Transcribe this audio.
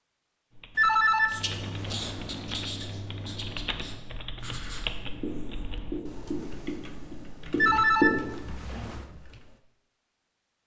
(no speech)